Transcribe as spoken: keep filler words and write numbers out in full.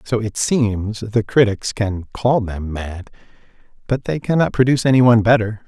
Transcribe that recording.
So it seems the critics can call them mad, but they cannot produce anyone better.